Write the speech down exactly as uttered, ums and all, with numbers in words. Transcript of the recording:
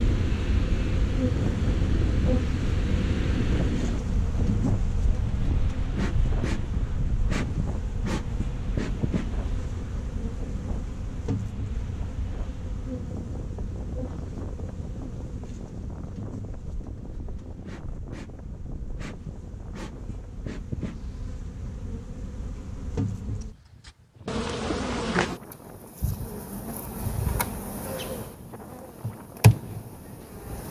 (no speech)